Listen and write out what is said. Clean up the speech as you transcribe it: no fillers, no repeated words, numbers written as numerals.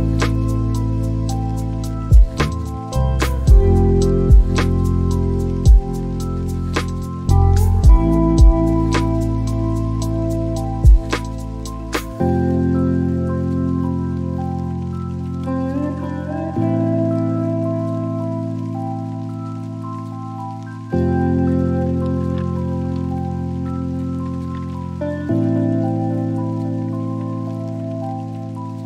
(no speech)